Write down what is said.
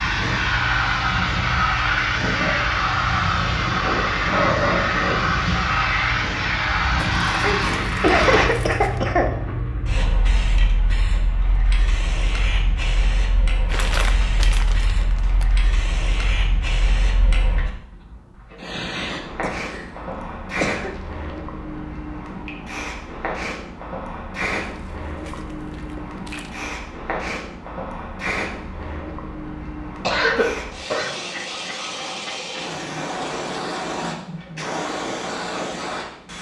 (no speech)